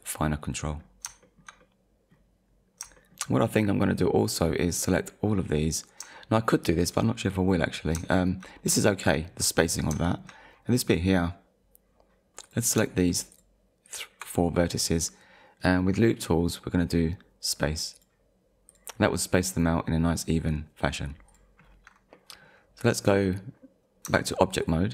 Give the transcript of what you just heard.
finer control. What I think I'm going to do also is select all of these. Now I could do this, but I'm not sure if I will actually. This is okay, the spacing of that. And this bit here, let's select these 4 vertices, and with loop tools we're going to do space. That will space them out in a nice even fashion. So let's go back to object mode.